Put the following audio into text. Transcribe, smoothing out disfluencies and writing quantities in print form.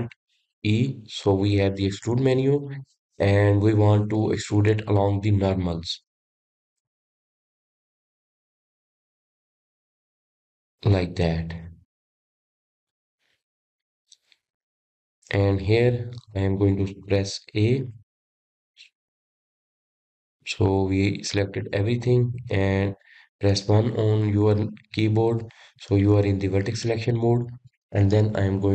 E. So we have the extrude menu and we want to extrude it along the normals like that. And here I am going to press A. So we selected everything and press 1 on your keyboard. So you are in the vertex selection mode. And then I am going